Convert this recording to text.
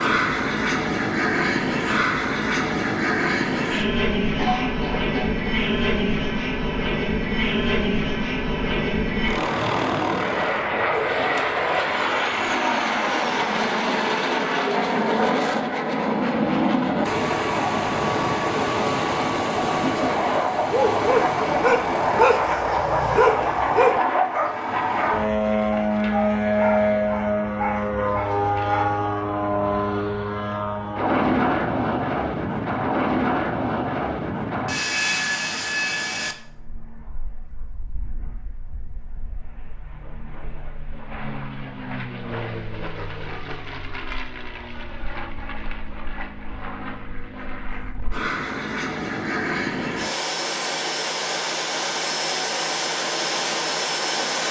(no speech)